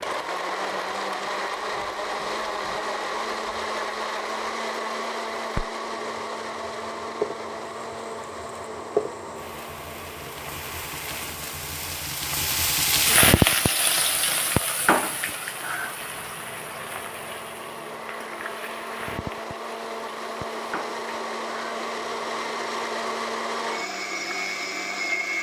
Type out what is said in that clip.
(no speech)